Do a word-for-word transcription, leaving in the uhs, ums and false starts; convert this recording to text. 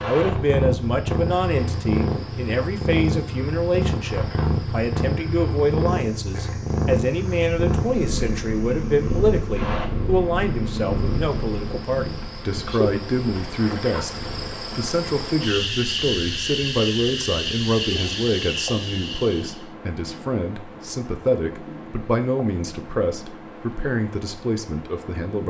I would have been as much of a nonentity in every phase of human relationship, by attempting to avoid alliances, as any man of the twentieth century would have been politically, who aligned himself with no political party. Des cried dimly through the dusk, the central figure of this story sitting by the roadside and rubbing his leg at some new place, and his friend, sympathetic, but by no means depressed, repairing the displacement of the handlebar.